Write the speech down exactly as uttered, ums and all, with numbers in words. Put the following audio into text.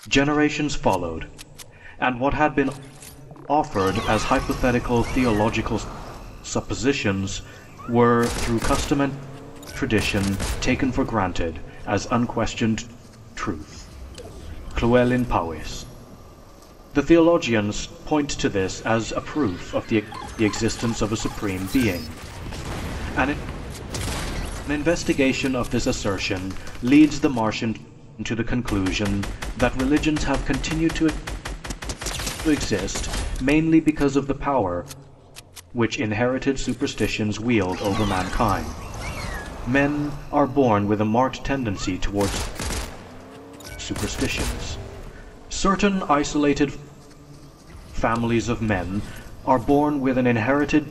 Generations followed, and what had been offered as hypothetical theological suppositions were, through custom and tradition, taken for granted as unquestioned truth. Llewellyn Powys. The theologians point to this as a proof of the, the existence of a supreme being. And an investigation of this assertion leads the Martian to the conclusion that religions have continued to exist mainly because of the power which inherited superstitions wield over mankind. Men are born with a marked tendency towards superstitions. Certain isolated families of men are born with an inherited